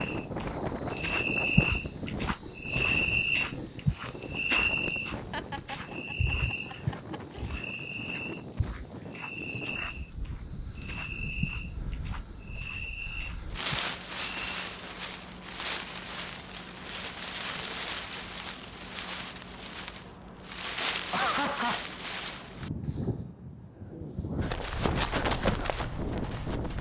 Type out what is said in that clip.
(no speech)